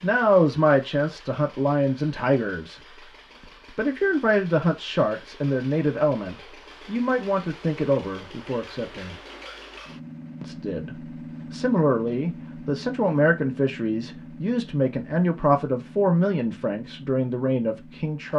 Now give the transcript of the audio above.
Now's my chance to hunt lions and tigers. But if you're invited to hunt sharks in their native element, you might want to think it over before accepting. Instead. Similarly, the Central American fisheries used to make an annual profit of 4 million francs during the reign of King Charles